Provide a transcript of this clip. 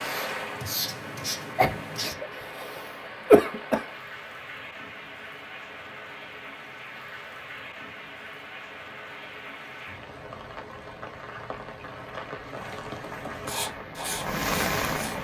(no speech)